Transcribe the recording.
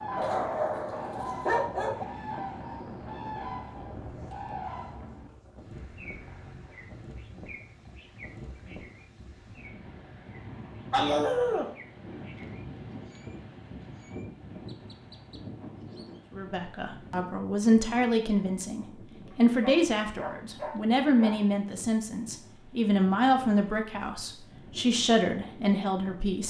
Rebecca Barbara was entirely convincing, and for days afterwards, whenever Minnie meant the Simpsons, even a mile from the brick house, she shuddered and held her peace.